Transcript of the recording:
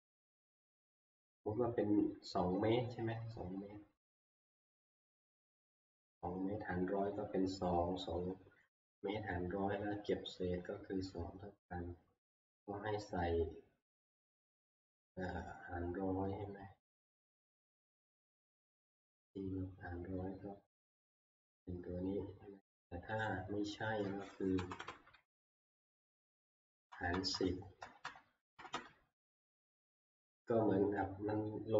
ผมว่าเป็น2 เมตรใช่ไหม2 เมตร2 เมตรหาร100ก็เป็น2 เมตรหาร100แล้วเก็บเศษก็คือ2เท่ากันก็ให้ใส่หาร100ใช่ไหมตีหาร100ก็เป็นตัวนี้ใช่ไหมแต่ถ้าไม่ใช่ก็คือหาร10ก็เหมือนกับมันล